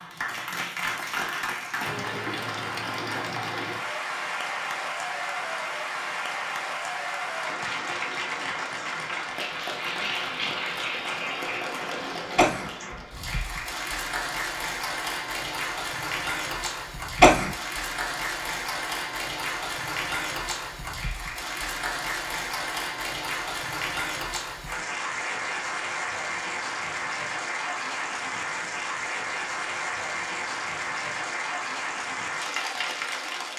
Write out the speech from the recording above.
(no speech)